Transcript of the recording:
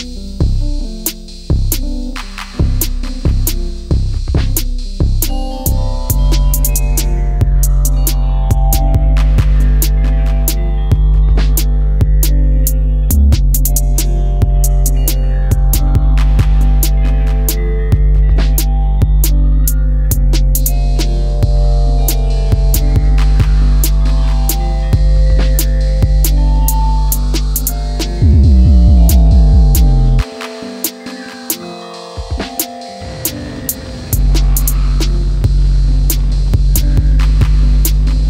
(no speech)